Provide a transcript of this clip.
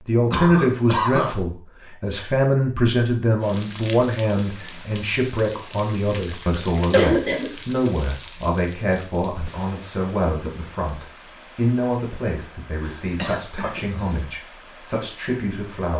The alternative was dreadful, as famine presented them on the one hand and shipwreck on the other. Most all alone. Nowhere are they cared for and honoured so well as at the front. In no other place did they receive such touching homage, such tribute of flowers.